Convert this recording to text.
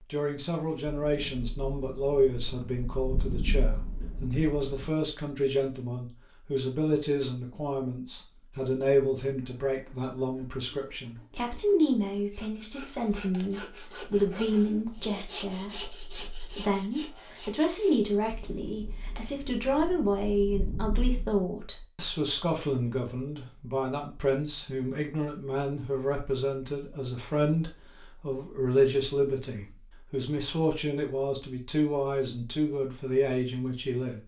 During several generations none but lawyers had been called to the chair, and he was the first country gentleman whose abilities and acquirements had enabled him to break that long prescription. Captain Nemo finished his sentence with a vehement gesture. Then, addressing me directly, as if to drive away an ugly thought: "This was Scotland governed by that prince whom ignorant men have represented as a friend of religious liberty, whose misfortune it was to be too wise and too good for the age in which he lived.